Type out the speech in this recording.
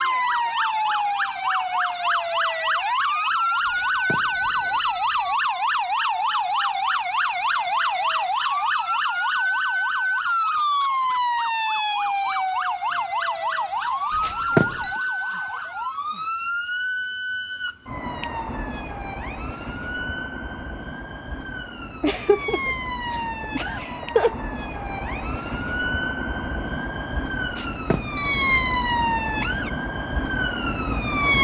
(no speech)